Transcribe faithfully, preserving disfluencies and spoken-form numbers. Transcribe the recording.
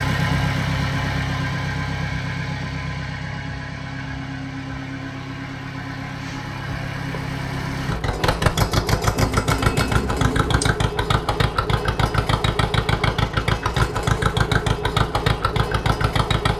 (no speech)